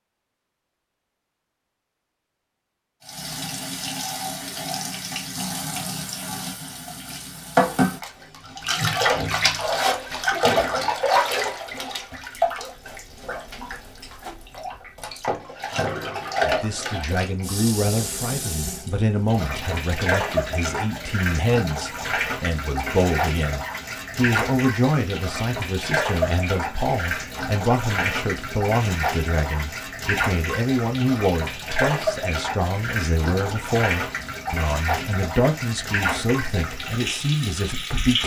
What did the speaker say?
This the dragon grew rather frightened, but in a moment had recollected his 18 hens, and was bold again. He was overjoyed at the sight of her sister and of Paul, and brought him a shirt belonging to the dragon, which made every one who wore it twice as strong as they were before. And the darkness grew so thick that it seemed as if it could be